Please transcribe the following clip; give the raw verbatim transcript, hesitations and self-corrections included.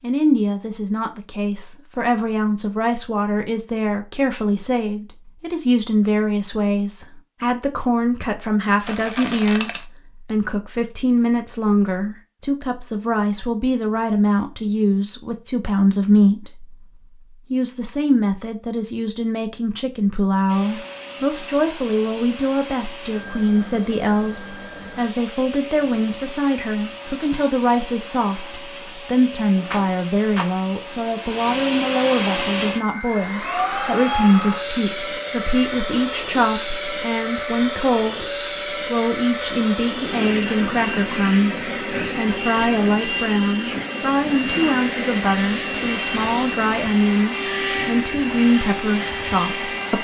In India this is not the case, for every ounce of rice water is there carefully saved. It is used in various ways. Add the corn cut from half a dozen ears and cook fifteen minutes longer. Two cups of rice will be the right amount to use with two pounds of meat. Use the same method that is used in making chicken pullao. "Most joyfully will we do our best, dear Queen," said the Elves, as they folded their wings beside her. "Cook until the rice is soft. Then turn the fire very low, so that the water in the lower vessel does not boil, but retains its heat. Repeat with each chop, and, when cold, roll each in beaten egg and cracker crumbs, and fry a light brown. Fry in two ounces of butter, two small dry onions, and two green peppers chopped.